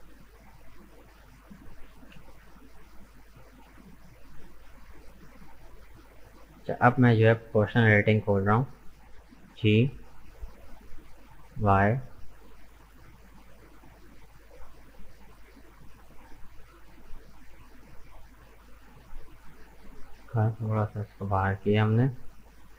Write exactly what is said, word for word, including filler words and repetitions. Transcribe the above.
अब मैं जो है पर्सनल रेटिंग खोल रहा हूँ, जी वाई का थोड़ा सा इसको बाहर किया हमने,